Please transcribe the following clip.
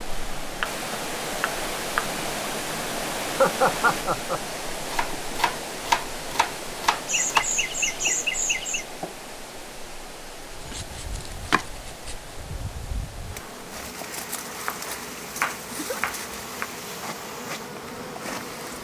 (no speech)